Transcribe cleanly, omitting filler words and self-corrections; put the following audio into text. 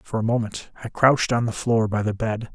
For a moment, I crouched on the floor by the bed,